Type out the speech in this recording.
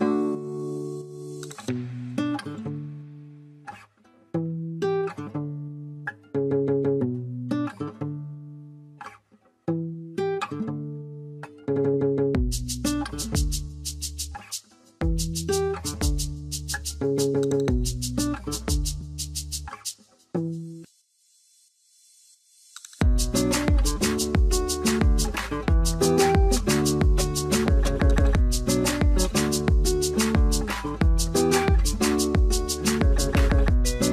(no speech)